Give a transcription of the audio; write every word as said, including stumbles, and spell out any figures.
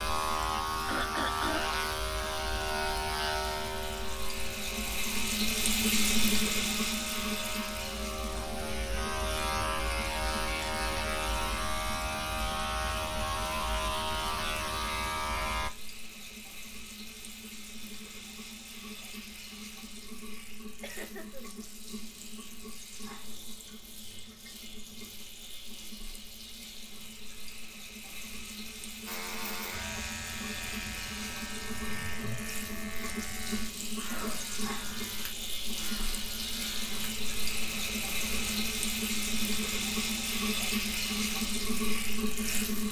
(no speech)